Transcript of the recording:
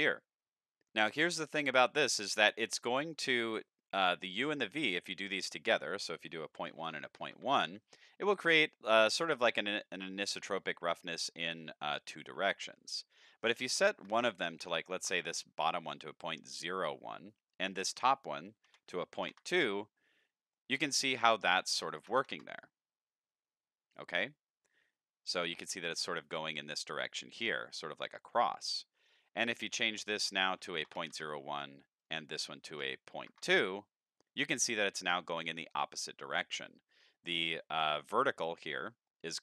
here. Now, here's the thing about this is that it's going to, the u and the v, if you do these together, so if you do a 0.1 and a 0.1, it will create sort of like an anisotropic roughness in 2 directions. But if you set one of them to, like, let's say this bottom one to a 0.01 and this top one to a 0.2, you can see how that's sort of working there. Okay? So you can see that it's sort of going in this direction here, sort of like a cross. And if you change this now to a 0.01 and this one to a 0.2, you can see that it's now going in the opposite direction. The vertical here is